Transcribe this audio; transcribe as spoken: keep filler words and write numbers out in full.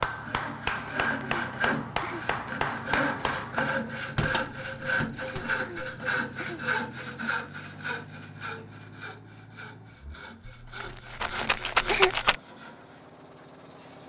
(no speech)